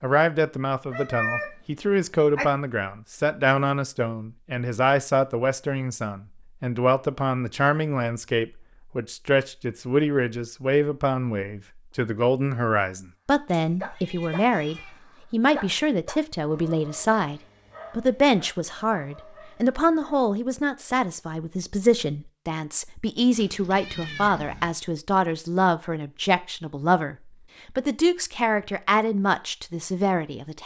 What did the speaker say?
Arrived at the mouth of the tunnel, he threw his coat upon the ground, sat down on a stone, and his eye sought the westering sun, and dwelt upon the charming landscape which stretched its woody ridges, wave upon wave, to the golden horizon. But then, if he were married, he might be sure that Tifto would be laid aside. But the bench was hard, and upon the whole he was not satisfied with his position. Thence be easy to write to a father as to his daughter's love for an objectionable lover. But the Duke's character added much to the severity of the task.